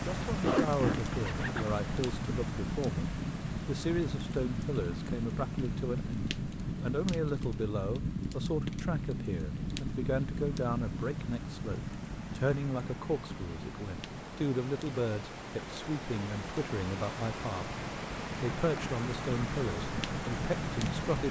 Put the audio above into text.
Just on the brow of the hill where I paused to look before me, the series of stone pillars came abruptly to an end, and only a little below a sort of track appeared that began to go down a break-neck slope, turning like a corkscrew as it went. A multitude of little birds kept sweeping and twittering about my path. They perched on the stone pillars and pecked and strutted